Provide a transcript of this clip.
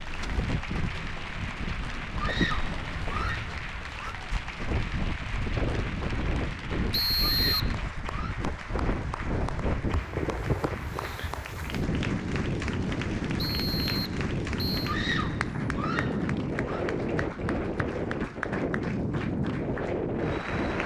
(no speech)